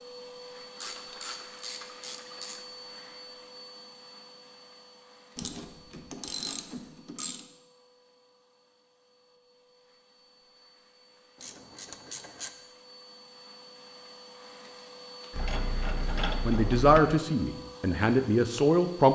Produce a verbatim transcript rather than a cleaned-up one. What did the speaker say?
When they desire to see me, and handed me a soiled, crumpled